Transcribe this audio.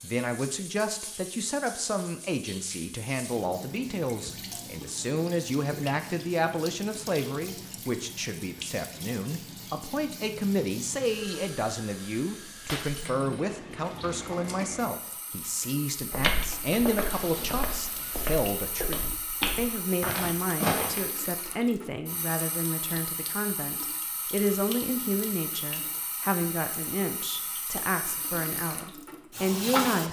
then I would suggest that you set up some agency to handle all the details. And as soon as you have enacted the abolition of slavery, which should be this afternoon, appoint a committee, say a dozen of you, to confer with Count Erskine and myself. He seized an axe, and in a couple of chops, felled a tree. I have made up my mind to accept anything rather than return to the convent. It is only in human nature, having got an inch, to ask for an ell. And you and I